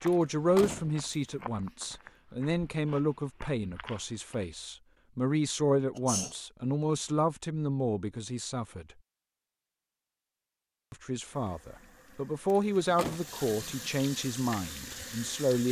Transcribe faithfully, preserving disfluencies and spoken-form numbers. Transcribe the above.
George arose from his seat at once, and then came a look of pain across his face. Marie saw it at once, and almost loved him the more because he suffered. After his father, but before he was out of the court he changed his mind, and slowly